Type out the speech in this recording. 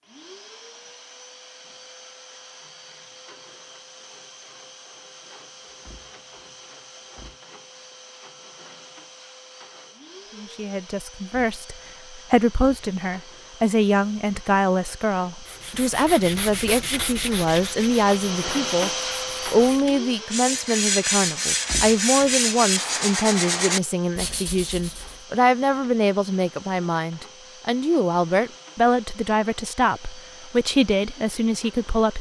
Whom she had just conversed, had reposed in her as a young and guileless girl. It was evident that the execution was, in the eyes of the people, only the commencement of the carnival. I have more than once intended witnessing an execution, but I have never been able to make up my mind. And you, Albert? Bellowed to the driver to stop, which he did as soon as he could pull up